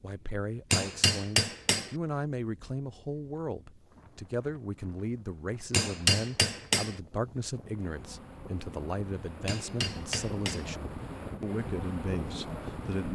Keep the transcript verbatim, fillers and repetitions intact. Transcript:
"Why, Perry," I exclaimed, "you and I may reclaim a whole world. Together we can lead the races of men out of the darkness of ignorance into the light of advancement and civilization." Wicked and base, that it